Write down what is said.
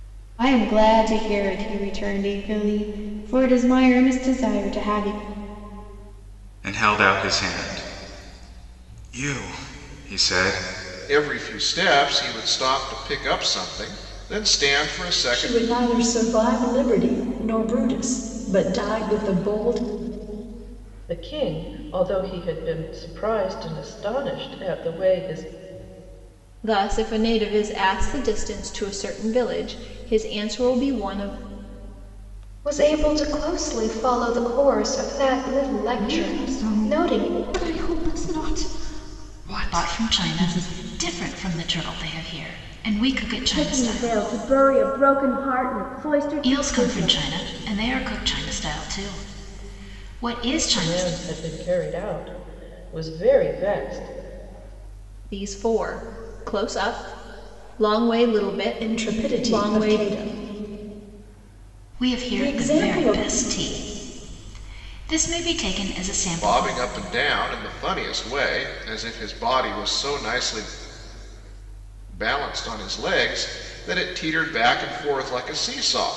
"I am glad to hear it," he returned eagerly, "for it is my earnest desire to have you," and held out his hand. "You," he said. Every few steps he would stop to pick up something, then stand for a second. "She would neither survive liberty nor Brutus, but died with the bold..." The king, although he had been surprised and astonished at the way his... Thus, if a native is asked the distance to a certain village, his answer will be one of... was able to closely follow the course of that little lecture, noting... But I hope it's not... What? Bought from China is different from the turtle they have here, and we cook it China style. To bury a broken heart in a cloistered... Eels come from China, and they are cooked China style too. What is China style? The had been carried out, was very vexed. These four: close up, long way little bit, intrepidity, long way potato. We have here the very best tea. This may be taken as a sample. Bobbing up and down in the funniest way, as if his body was so nicely balanced on his legs that it teetered back and forth like a seesaw.